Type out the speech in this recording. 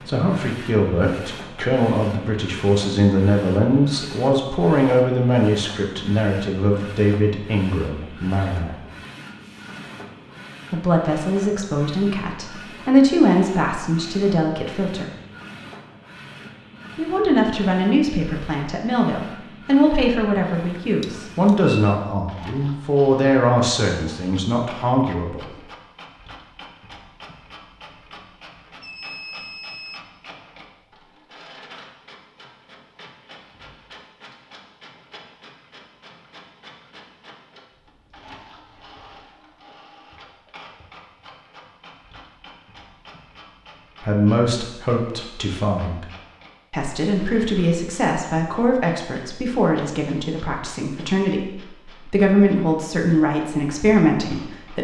So Humphrey Gilbert, Colonel of the British forces in the Netherlands, was poring over the manuscript narrative of David Ingram, Mariner. The blood vessel is exposed and cut, and the two ends fastened to the delicate filter. We want enough to run a newspaper plant at Millville, and we'll pay for whatever we use. One does not argue, for there are certain things not arguable. Had most hoped to find. Tested and proved to be a success by a corps of experts before it is given to the practicing fraternity. The government holds certain rights in experimenting